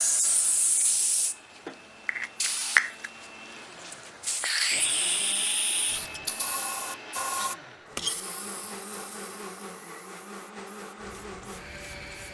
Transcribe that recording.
(no speech)